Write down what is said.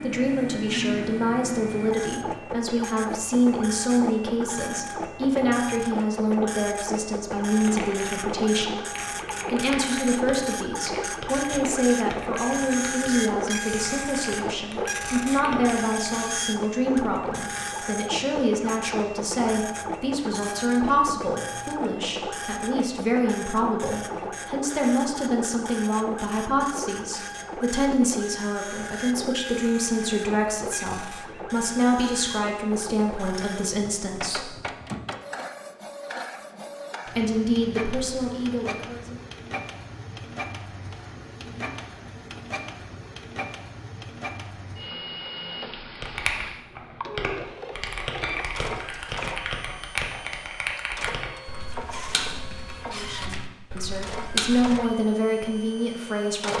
The dreamer, to be sure, denies their validity, as we have seen in so many cases, even after he has learned of their existence by means of the interpretation. In answer to the first of these, one may say that for all your enthusiasm for the simple solution, you cannot thereby solve a single dream problem. Then it surely is natural to say, these results are impossible, foolish, at least very improbable. Hence there must have been something wrong with the hypotheses. The tendencies, however, against which the dream censor directs itself, must now be described from the standpoint of this instance. And indeed, the personal ego occurs. Is no more than a very convenient phrase for